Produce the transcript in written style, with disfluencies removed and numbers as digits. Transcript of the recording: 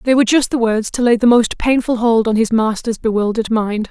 They were just the words to lay the most painful hold on his master's bewildered mind.